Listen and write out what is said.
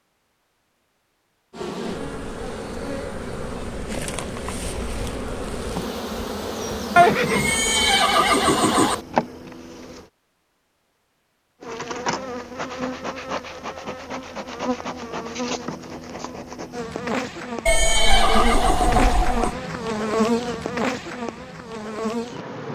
(no speech)